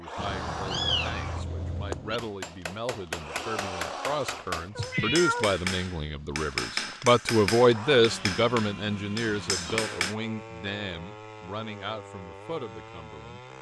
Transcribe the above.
high banks, which might readily be melted into turbulent cross-currents produced by the mingling of the rivers. But to avoid this, the government engineers have built a winged dam running out from the foot of the Cumberland